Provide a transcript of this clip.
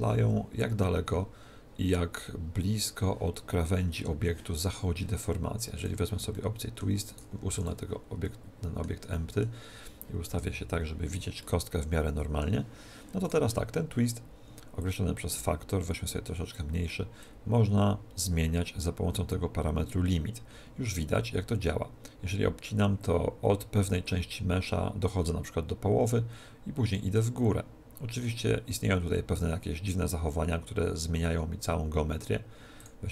jak daleko i jak blisko od krawędzi obiektu zachodzi deformacja. Jeżeli wezmę sobie opcję Twist, usunę ten obiekt Empty i ustawię się tak, żeby widzieć kostkę w miarę normalnie, no to teraz tak, ten Twist określony przez faktor, weźmy sobie troszeczkę mniejszy, można zmieniać za pomocą tego parametru Limit. Już widać, jak to działa. Jeżeli obcinam, to od pewnej części mesza dochodzę na przykład do połowy i później idę w górę. Oczywiście istnieją tutaj pewne jakieś dziwne zachowania, które zmieniają mi całą geometrię.